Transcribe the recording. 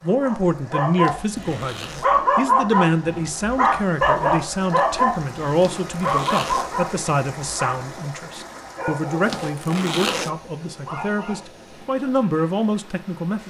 More important than mere physical hygiene is the demand that a sound character and a sound temperament are also to be built up at the side of a sound interest. Over directly from the workshop of the psychotherapist, quite a number of almost technical methods